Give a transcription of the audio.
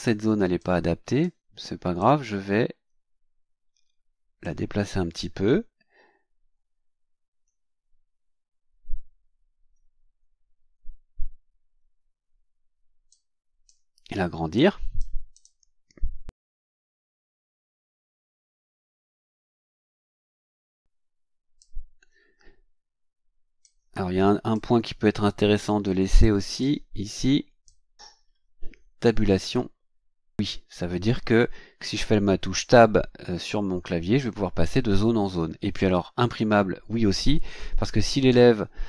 cette zone elle n'est pas adaptée, c'est pas grave, je vais la déplacer un petit peu. Et l'agrandir. Alors il y a un point qui peut être intéressant de laisser aussi ici. Tabulation. Oui, ça veut dire que si je fais ma touche Tab sur mon clavier, je vais pouvoir passer de zone en zone. Et puis alors, imprimable, oui aussi, parce que si l'élève